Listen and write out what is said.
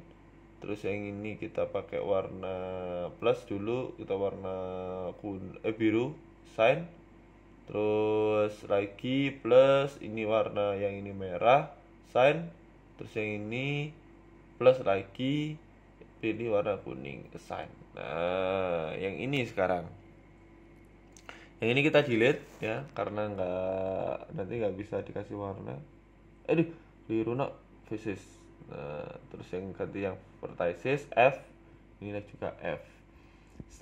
Terus yang ini kita pakai warna plus dulu, kita warna biru sign. Terus lagi plus, ini warna yang ini merah sign. Terus yang ini plus lagi, pilih warna kuning sign. Nah, yang ini sekarang. Yang ini kita delete ya, karena nanti nggak bisa dikasih warna. Keliru nak faces. Nah, terus yang ganti yang vertices F, ini juga F.